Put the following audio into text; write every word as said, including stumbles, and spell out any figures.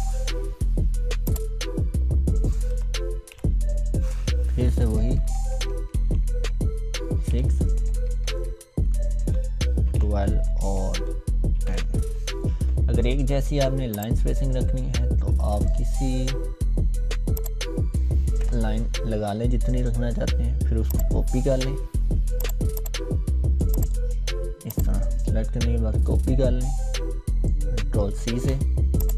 फिर से वही सिक्स, ट्वेल्व और टेन। अगर एक जैसी आपने लाइन स्पेसिंग रखनी है तो आप किसी लाइन लगा लें जितनी रखना चाहते हैं, फिर उसको कॉपी कर लें, इस तरह सेलेक्ट करने के बाद कॉपी कर लें कंट्रोल सी से।